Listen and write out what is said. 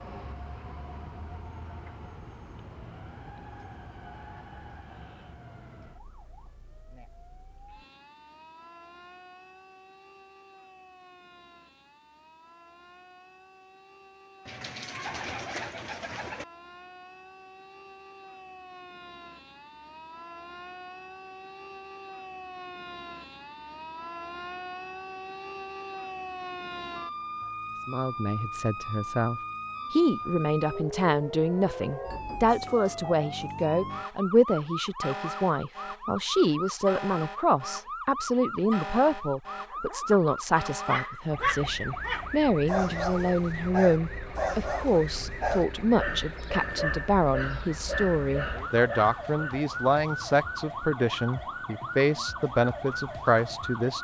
nè. Smiled, May had said to herself. He remained up in town doing nothing, doubtful as to where he should go and whither he should take his wife, while she was still at Manor Cross, absolutely in the purple, but still not satisfied with her position. Mary, when she was alone in her room, of course thought much of Captain de Baron and his story. Their doctrine, these lying sects of perdition, efface the benefits of Christ to this